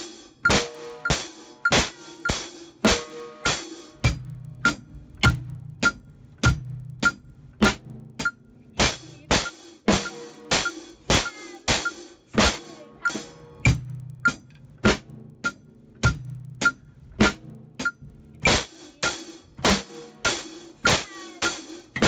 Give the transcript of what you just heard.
(no speech)